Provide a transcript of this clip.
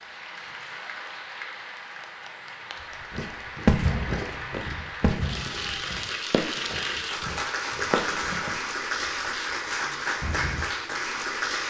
(no speech)